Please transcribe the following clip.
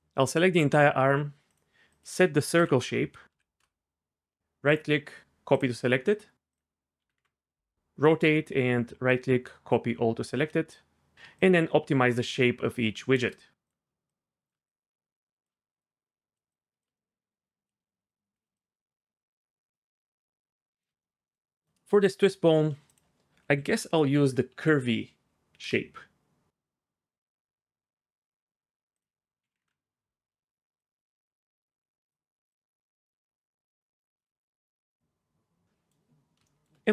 I'll select the entire arm, set the circle shape, right-click, copy to selected, rotate and right-click, copy all to selected, and then optimize the shape of each widget. For this twist bone, I guess I'll use the curvy shape.